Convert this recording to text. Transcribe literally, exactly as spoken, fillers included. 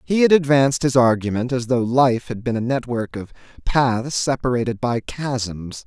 He had advanced his argument as though life had been a network of paths separated by chasms.